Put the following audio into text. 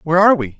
Where are we?